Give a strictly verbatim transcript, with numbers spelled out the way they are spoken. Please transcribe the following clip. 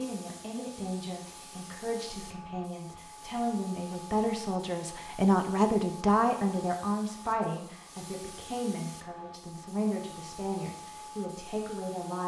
danger, encouraged his companions, telling them they were better soldiers and ought rather to die under their arms fighting, as it became men's courage, than surrender to the Spaniards, who would take away their lives.